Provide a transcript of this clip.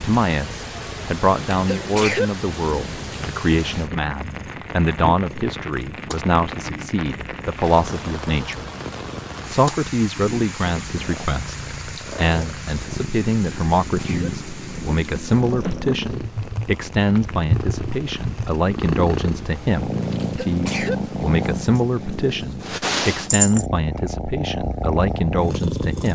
Timaeus had brought down the origin of the world, the creation of man, and the dawn of history was now to succeed the philosophy of nature. Socrates readily grants his request, and, anticipating that Hermocrates will make a similar petition, extends by anticipation a like indulgence to him.